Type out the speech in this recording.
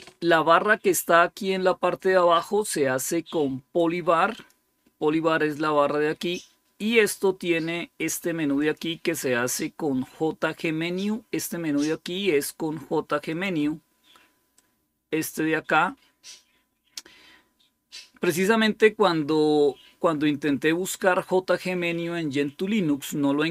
La barra que está aquí en la parte de abajo se hace con Polybar. Polybar es la barra de aquí. Y esto tiene este menú de aquí que se hace con JGMenu. Este menú de aquí es con JGMenu. Este de acá. Precisamente cuando intenté buscar JGMenu en Gentoo Linux no lo